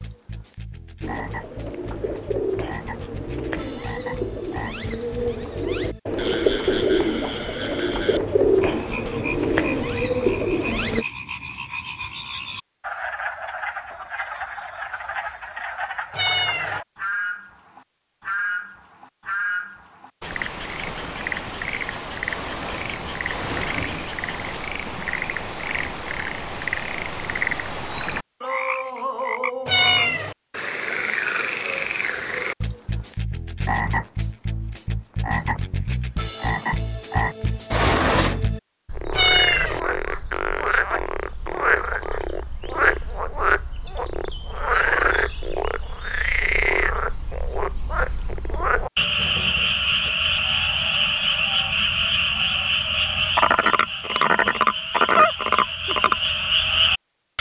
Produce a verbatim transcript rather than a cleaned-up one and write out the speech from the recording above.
(no speech)